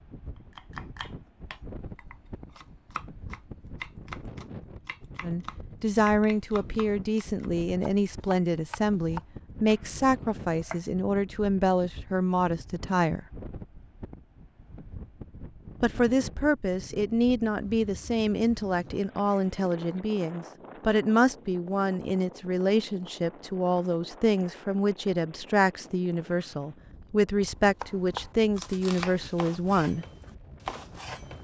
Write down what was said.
Desiring to appear decently in any splendid assembly, makes sacrifices in order to embellish her modest attire. But for this purpose it need not be the same intellect in all intelligent beings, but it must be one in its relationship to all those things from which it abstracts the universal, with respect to which things the universal is one.